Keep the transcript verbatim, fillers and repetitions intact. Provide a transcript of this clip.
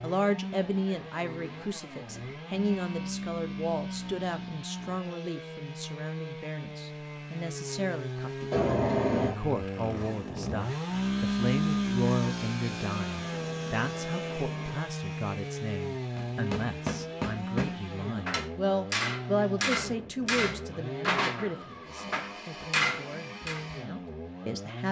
A large ebony and ivory crucifix hanging on the discoloured wall stood out in strong relief from the surrounding bareness, and necessarily caught the eye. The court all wore the stuff. The flame of royal anger died. That's how court plaster got its name, unless I'm greatly lying. Well, well, I will just say two words to the man and get rid of him, he said, opening the door and peering out. Is the